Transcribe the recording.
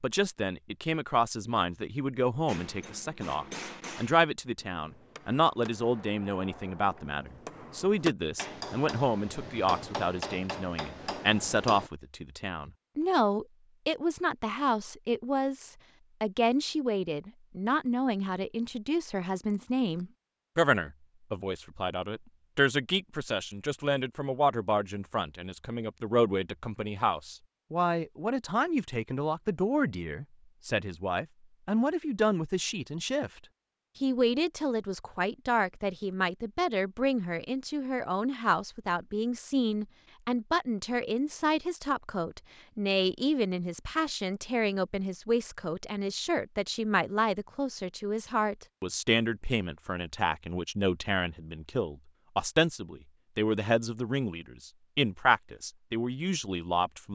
But just then it came across his mind that he would go home and take the second ox, and drive it to the town, and not let his old dame know anything about the matter. So he did this, and went home and took the ox without his dame's knowing it, and set off with it to the town. No, it was not the house, it was... Again she waited, not knowing how to introduce her husband's name. "Governor," a voice replied out of it, "there's a geek procession just landed from a water barge in front, and is coming up the roadway to Company House." "Why, what a time you've taken to lock the door, dear," said his wife. "And what have you done with the sheet and shift?" He waited till it was quite dark that he might the better bring her into her own house without being seen, and buttoned her inside his topcoat, nay, even in his passion tearing open his waistcoat and his shirt that she might lie the closer to his heart. It was standard payment for an attack in which no Terran had been killed. Ostensibly, they were the heads of the ringleaders. In practice, they were usually lopped from